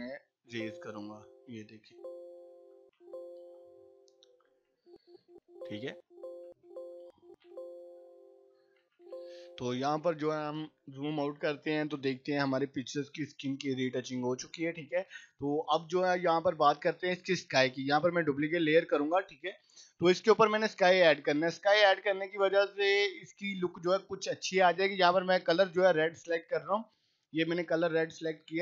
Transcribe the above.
मैं रेज करूंगा, ये देखिए, ठीक है। तो यहाँ पर जो है हम जूम आउट करते हैं तो देखते हैं हमारे पिक्चर्स की स्किन की रीटचिंग हो चुकी है, ठीक है। तो अब जो है यहाँ पर बात करते हैं इसकी स्काई की। यहाँ पर मैं डुप्लीकेट लेयर करूंगा, ठीक है। तो इसके ऊपर मैंने स्काई ऐड करना है। स्काई ऐड करने की वजह से इसकी लुक जो है कुछ अच्छी आ जाएगी। यहाँ पर मैं कलर जो है रेड सेलेक्ट कर रहा हूँ, ये मैंने कलर रेड सेलेक्ट किया।